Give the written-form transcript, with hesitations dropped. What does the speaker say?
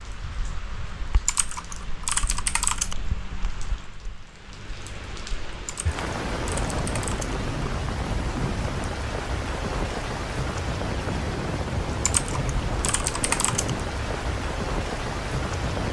(no speech)